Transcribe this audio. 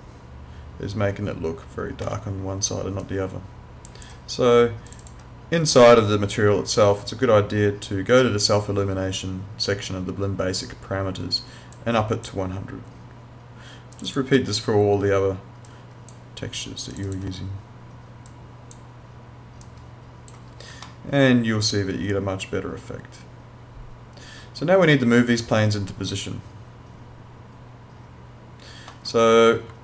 is making it look very dark on one side and not the other. So inside of the material itself, it's a good idea to go to the self-illumination section of the Blend Basic parameters and up it to 100. Just repeat this for all the other textures that you're using. And you'll see that you get a much better effect. So now we need to move these planes into position. So